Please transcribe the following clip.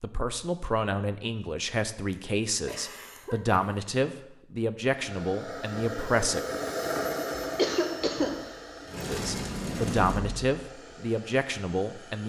The personal pronoun in English has three cases: the dominative, the objectionable, and the oppressive. The dominative, the objectionable, and